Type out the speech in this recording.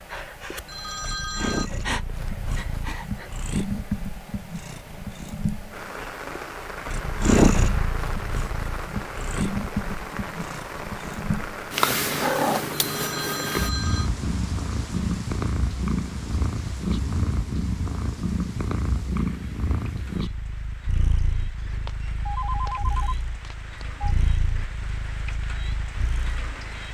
(no speech)